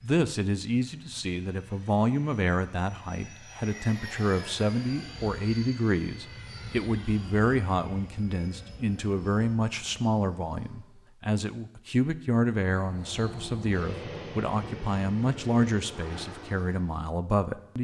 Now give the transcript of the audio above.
This, it is easy to see that if a volume of air at that height had a temperature of 70 or 80 degrees, it would be very hot when condensed into a very much smaller volume, as a cubic yard of air on the surface of the Earth would occupy a much larger space if carried a mile above it.